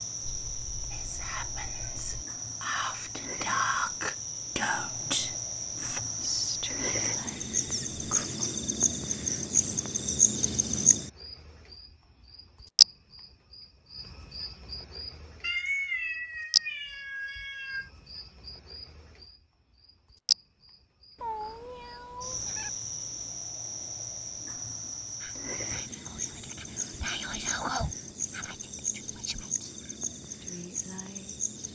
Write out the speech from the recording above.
This happens after dark. Don't